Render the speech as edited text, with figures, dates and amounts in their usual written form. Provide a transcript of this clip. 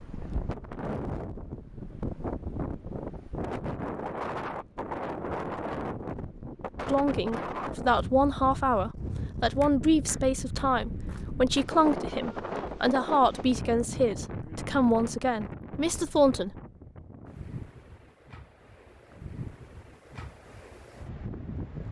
Longing for that 1/2 hour, that one brief space of time, when she clung to him, and her heart beat against his, to come once again. Mr. Thornton.